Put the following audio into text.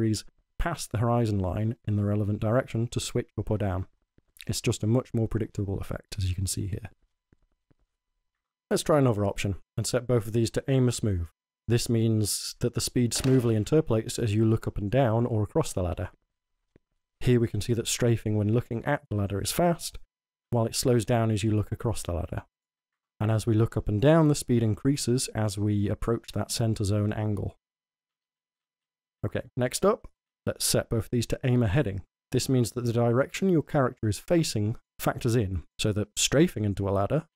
degrees past the horizon line in the relevant direction to switch up or down. It's just a much more predictable effect, as you can see here. Let's try another option and set both of these to aim a smooth. This means that the speed smoothly interpolates as you look up and down or across the ladder. Here we can see that strafing when looking at the ladder is fast, while it slows down as you look across the ladder. And as we look up and down, the speed increases as we approach that center zone angle. Okay, next up, let's set both these to aim a heading. This means that the direction your character is facing factors in, so that strafing into a ladder